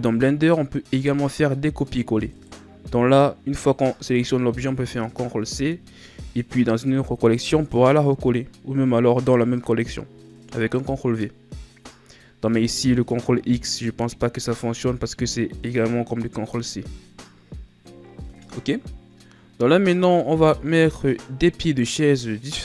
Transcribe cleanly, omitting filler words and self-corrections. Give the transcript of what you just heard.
Dans Blender, on peut également faire des copier-coller. Donc là, une fois qu'on sélectionne l'objet, on peut faire un CTRL-C. Et puis dans une autre collection, on pourra la recoller. Ou même alors dans la même collection, avec un CTRL-V. Donc mais ici, le CTRL-X, je pense pas que ça fonctionne parce que c'est également comme le CTRL-C. Ok. Donc là maintenant, on va mettre des pieds de chaise différents.